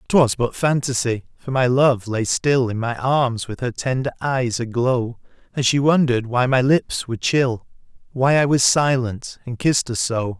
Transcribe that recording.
'Twas but fantasy, for my love lay still in my arms with her tender eyes aglow, and she wondered why my lips were chill, why I was silent and kissed her so.